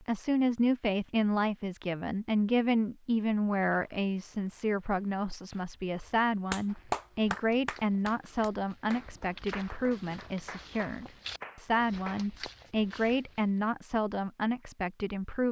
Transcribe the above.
As soon as new faith in life is given, and given even where a sincere prognosis must be a sad one, a great and not seldom unexpected improvement is secured.